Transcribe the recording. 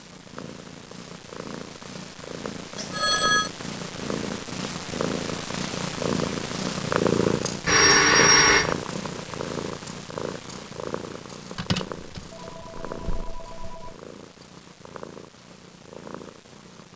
(no speech)